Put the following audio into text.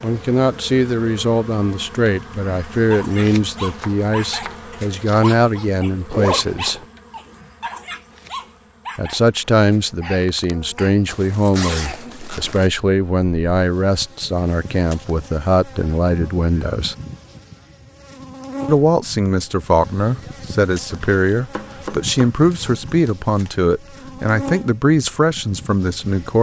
One cannot see the result on the strait, but I fear it means that the ice has gone out again in places. At such times the bay seems strangely homely, especially when the eye rests on our camp with the hut and lighted windows. "The waltzing, Mr. Faulkner," said his superior, "but she improves her speed upon to it, and I think the breeze freshens from this new course."